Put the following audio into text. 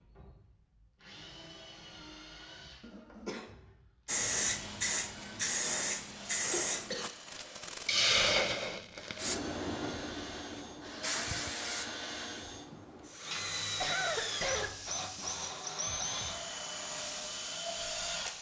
(no speech)